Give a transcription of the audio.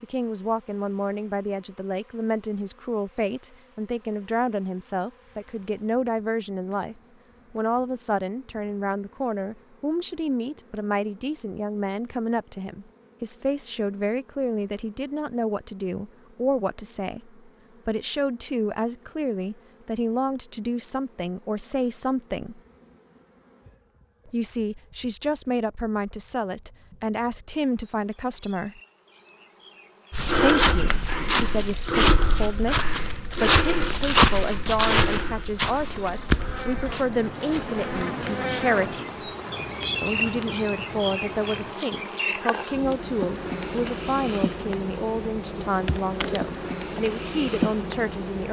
The king was walking one morning by the edge of the lake, lamenting his cruel fate, and thinking of drowning himself, that could get no diversion in life, when all of a sudden, turning round the corner, whom should he meet but a mighty decent young man coming up to him. His face showed very clearly that he did not know what to do, or what to say, but it showed too as clearly that he longed to do something or say something. "You see, she's just made up her mind to sell it, and asked him to find a customer." "Thank you," she said with quick coldness, "but distasteful as darns and patches are to us, we prefer them infinitely to charity. Suppose you didn't hear it afore that there was a king, called King O'Toole, who was a fine old king in the old ancient times long ago, and it was he that owned the churches in the